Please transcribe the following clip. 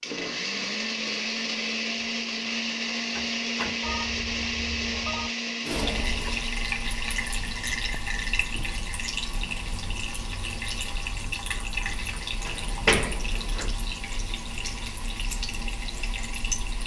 (no speech)